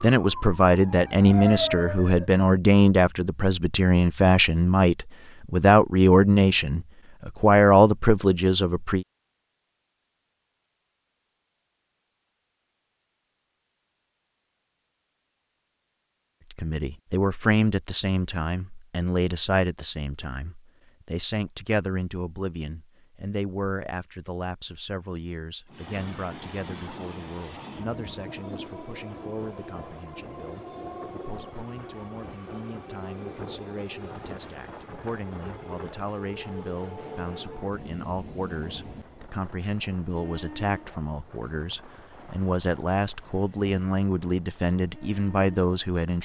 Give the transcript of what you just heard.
Then it was provided that any minister who had been ordained after the Presbyterian fashion might, without reordination, acquire all the privileges of a priest. Committee. They were framed at the same time and laid aside at the same time. They sank together into oblivion, and they were, after the lapse of several years, again brought together before the world. Another section was for pushing forward the Comprehension Bill, for postponing to a more convenient time the consideration of the Test Act. Accordingly, while the Toleration Bill found support in all quarters, the Comprehension Bill was attacked from all quarters, and was at last coldly and languidly defended even by those who had